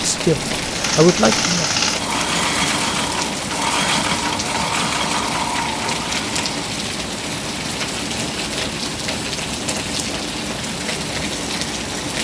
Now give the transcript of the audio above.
Still, I would like to know.